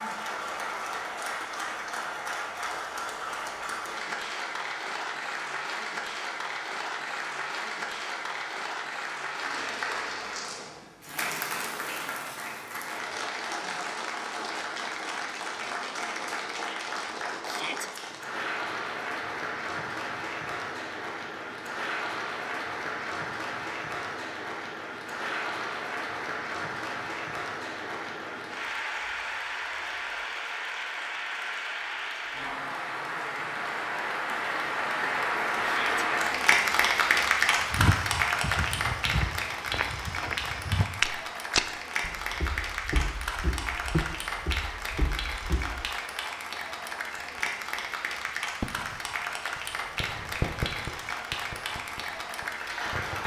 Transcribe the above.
(no speech)